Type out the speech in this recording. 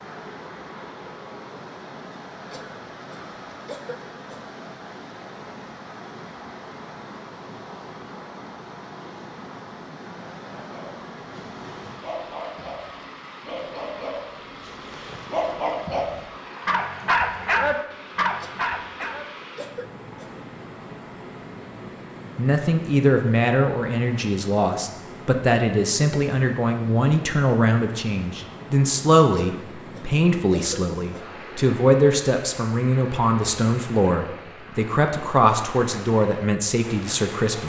Nothing either of matter or energy is lost, but that it is simply undergoing one eternal round of change. Then slowly, painfully slowly, to avoid their steps from ringing upon the stone floor, they crept across towards the door that meant safety to Sir Crispin.